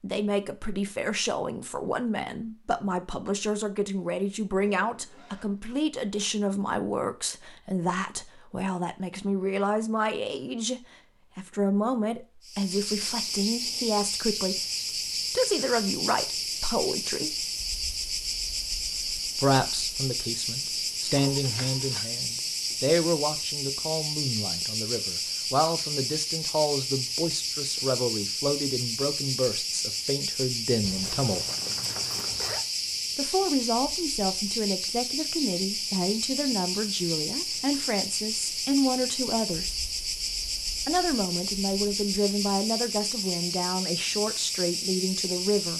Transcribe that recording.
They make a pretty fair showing for one man, but my publishers are getting ready to bring out a complete edition of my works, and that makes me realize my age. After a moment, as if reflecting, he asked quickly, "Does either of you write poetry?" Perhaps from the casement, standing hand in hand, they were watching the calm moonlight on the river, while from the distant halls the boisterous revelry floated in broken bursts of faint-heard din and tumult. The four resolved themselves into an executive committee, adding to their number Julia and Francis and one or two others. Another moment, and they would have been driven by another gust of wind down a short street leading to the river.